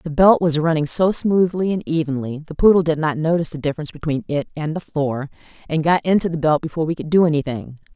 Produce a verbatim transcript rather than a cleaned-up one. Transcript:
The belt was running so smoothly and evenly, the poodle did not notice the difference between it and the floor and got into the belt before we could do anything.